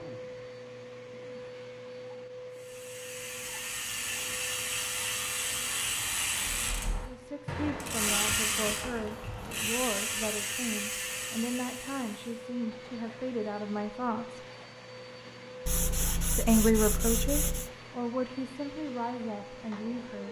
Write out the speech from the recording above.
6 weeks from that before her roar letter came, and in that time she seemed to have faded out of my thoughts. The angry reproaches, or would he simply rise up and leave her